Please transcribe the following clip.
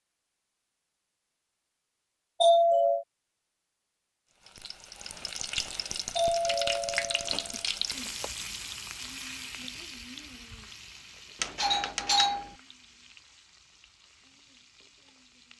(no speech)